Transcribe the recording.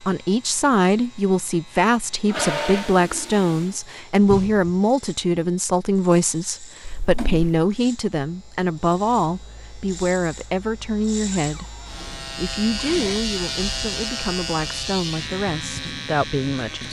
On each side, you will see vast heaps of big black stones, and will hear a multitude of insulting voices. But pay no heed to them, and above all, beware of ever turning your head. If you do, you will instantly become a black stone like the rest. Without being much